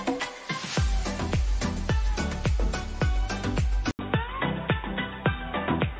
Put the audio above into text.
(no speech)